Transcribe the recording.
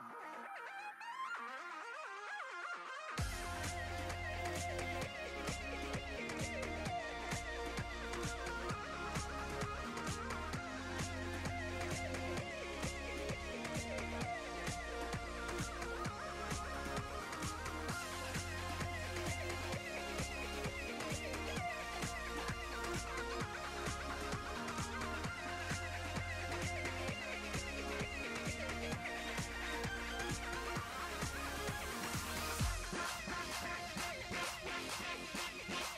(no speech)